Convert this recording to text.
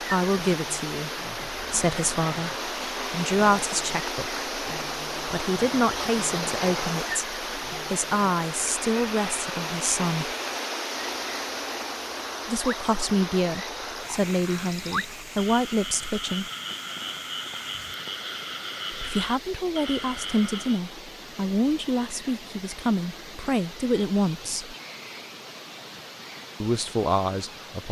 "I will give it to you," said his father, and drew out his checkbook. But he did not hasten to open it. His eyes still rested on his son. "This will cost me dear," said Lady Henry, her white lips twitching. "If you haven't already asked him to dinner, I warned you last week he was coming. Pray, do it at once." The wistful eyes upon